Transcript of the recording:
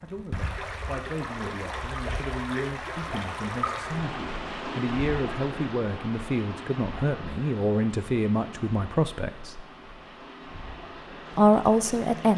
I'd always quite brave in the should have a year of happiness in her society, and a year of healthy work in the fields could not hurt me or interfere much with my prospects. Are also at end.